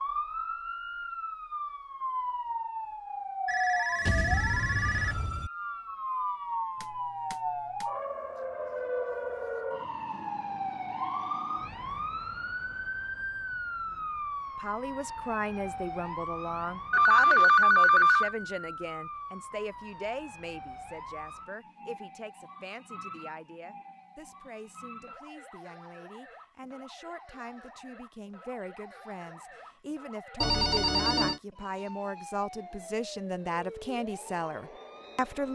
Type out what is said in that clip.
Polly was crying as they rumbled along. Father will come over to Scheveningen again and stay a few days, maybe, said Jasper, if he takes a fancy to the idea. This praise seemed to please the young lady, and in a short time the two became very good friends, even if Toby did not occupy a more exalted position than that of candy seller. After